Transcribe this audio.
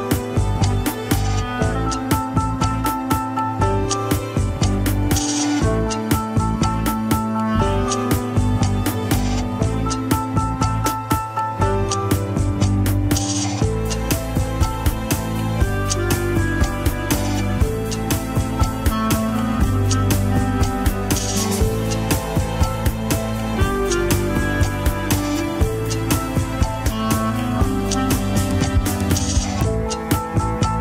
(no speech)